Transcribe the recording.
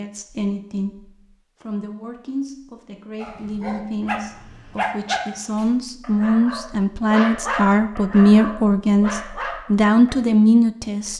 gets anything from the workings of the great living things, of which the suns, moons, and planets are but mere organs, down to the minutest